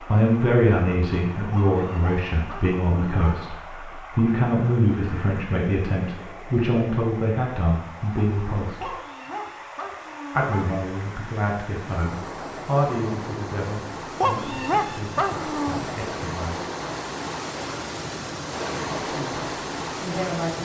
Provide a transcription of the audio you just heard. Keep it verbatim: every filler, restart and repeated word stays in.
I am very uneasy at Rouen and Rocca being on the coast, for you cannot move if the French make the attempt, which I am told they have done, and been repulsed. Admiral Harley will be glad to get home. Hard evening for the devil. Excellent man. You hear a